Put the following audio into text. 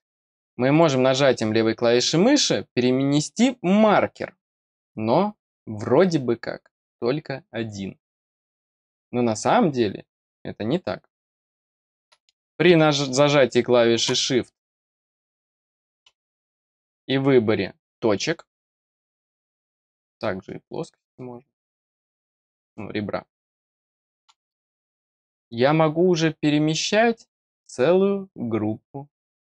мы можем нажатием левой клавиши мыши перенести маркер, но вроде бы как только один. Но на самом деле это не так. При зажатии клавиши Shift и выборе точек, также и плоскости можно, ребра, я могу уже перемещать целую группу